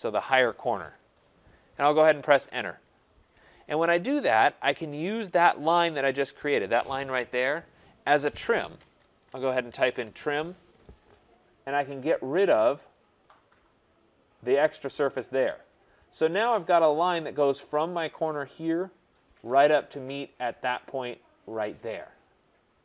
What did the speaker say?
so the higher corner. And I'll go ahead and press enter. And when I do that, I can use that line that I just created, that line right there, as a trim. I'll go ahead and type in trim, and I can get rid of the extra surface there. So now I've got a line that goes from my corner here right up to meet at that point right there.